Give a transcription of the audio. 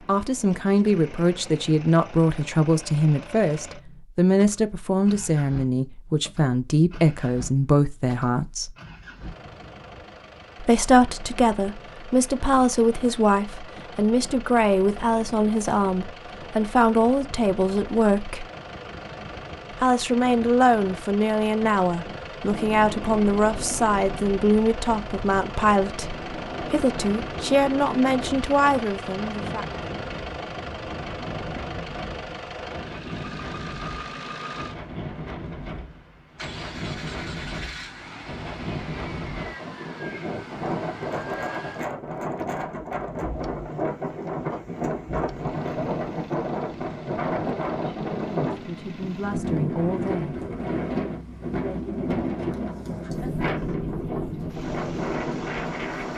After some kindly reproach that she had not brought her troubles to him at first, the minister performed a ceremony which found deep echoes in both their hearts. They started together, Mr. Palliser with his wife, and Mr. Gray with Alice on his arm, and found all the tables at work. Alice remained alone for nearly an hour, looking out upon the rough sides and gloomy top of Mount Pilot. Hitherto she had not mentioned to either of them the fact. Which had been blustering all day.